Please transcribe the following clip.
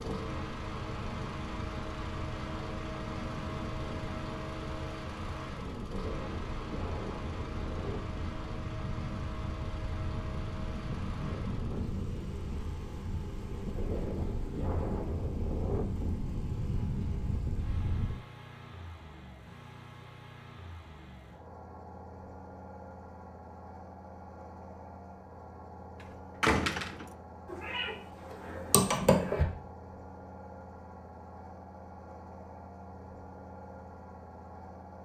(no speech)